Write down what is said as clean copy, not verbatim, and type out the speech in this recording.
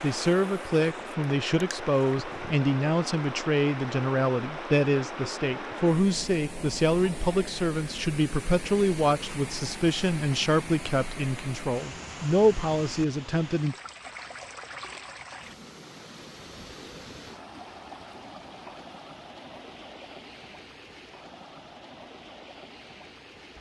They serve a clique whom they should expose and denounce and betray the generality, that is, the state, for whose sake the salaried public servants should be perpetually watched with suspicion and sharply kept in control. No policy is attempted in